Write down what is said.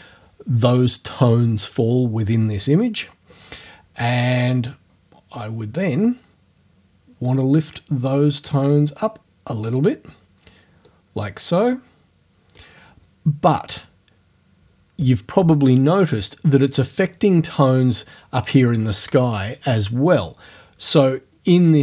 those tones fall within this image. And I would then want to lift those tones up a little bit, like so. But you've probably noticed that it's affecting tones up here in the sky as well. So in this